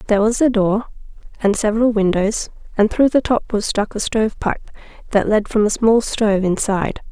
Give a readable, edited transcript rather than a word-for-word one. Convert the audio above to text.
There was a door, and several windows, and through the top was stuck a stovepipe that led from a small stove inside.